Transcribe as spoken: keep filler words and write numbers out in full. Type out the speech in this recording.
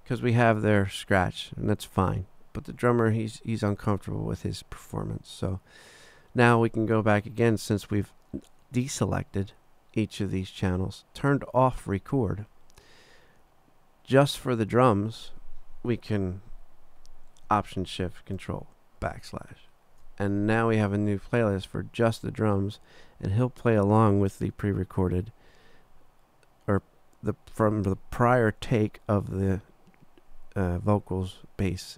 because we have their scratch, and that's fine. But the drummer, he's he's uncomfortable with his performance. So now we can go back again, since we've deselected each of these channels, turned off record. Just for the drums, we can Option Shift Control backslash, and now we have a new playlist for just the drums, and he'll play along with the pre-recorded or the from the prior take of the uh, vocals, bass,